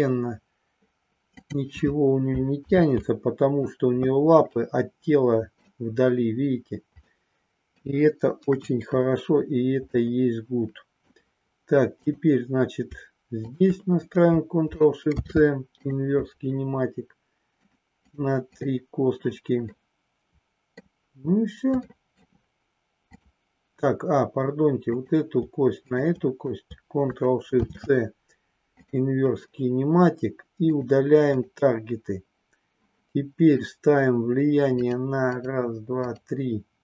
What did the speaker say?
Ничего у нее не тянется, потому что у нее лапы от тела вдали, видите? И это очень хорошо, и это есть good. Так, теперь, значит, здесь настраиваем Ctrl-Shift-C, инверс кинематик на 3 косточки. Ну и все. Так, пардоньте, вот эту кость на эту кость, Ctrl-Shift-C, инверс кинематик, и удаляем таргеты. Теперь ставим влияние на 1, 2, 3,